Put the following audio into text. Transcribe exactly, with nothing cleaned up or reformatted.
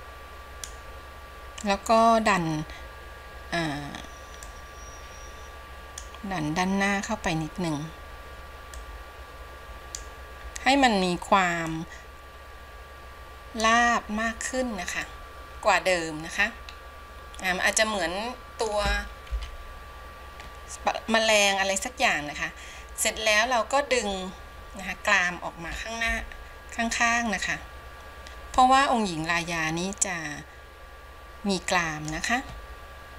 แล้วก็ดันดันด้านหน้าเข้าไปนิดหนึ่งให้มันมีความราบมากขึ้นนะคะกว่าเดิมนะคะอาจจะเหมือนตัวแมลงอะไรสักอย่างนะคะเสร็จแล้วเราก็ดึงนะคะกรามออกมาข้างหน้าข้างๆนะคะเพราะว่าองค์หญิงรายานี้จะมีกรามนะคะ